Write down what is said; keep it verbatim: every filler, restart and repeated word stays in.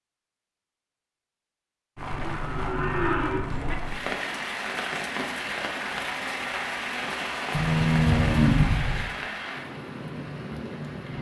(no speech)